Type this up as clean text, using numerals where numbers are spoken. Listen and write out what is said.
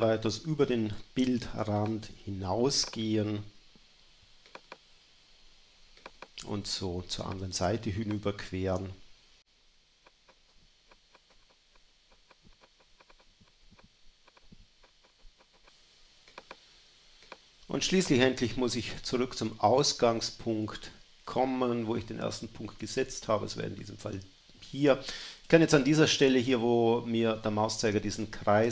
etwas über den Bildrand hinausgehen und so zur anderen Seite hinüberqueren. Und schließlich endlich muss ich zurück zum Ausgangspunkt kommen, wo ich den ersten Punkt gesetzt habe. Es wäre in diesem Fall hier. Ich kann jetzt an dieser Stelle hier, wo mir der Mauszeiger diesen Kreis